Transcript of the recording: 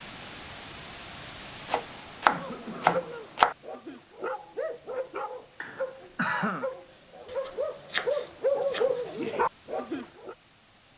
(no speech)